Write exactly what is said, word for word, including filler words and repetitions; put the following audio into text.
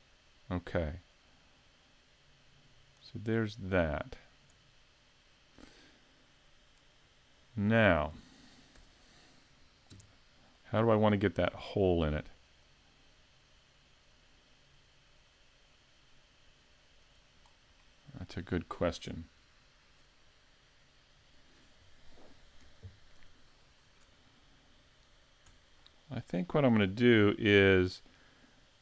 Okay. So there's that. Now, how do I want to get that hole in it? That's a good question. I think what I'm going to do is